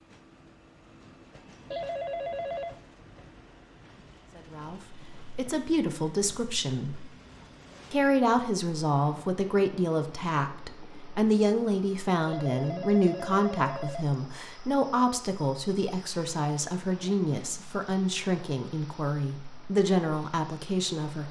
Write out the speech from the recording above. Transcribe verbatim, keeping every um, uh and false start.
said Ralph. It's a beautiful description. He carried out his resolve with a great deal of tact, and the young lady found in renewed contact with him no obstacle to the exercise of her genius for unshrinking inquiry, the general application of her